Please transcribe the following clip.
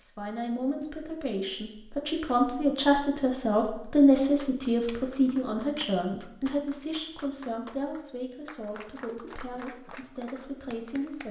Viner a moment's perturbation, but she promptly adjusted herself to the necessity of proceeding on her journey, and her decision confirmed Darrow's vague resolve to go to Paris instead of retracing his way.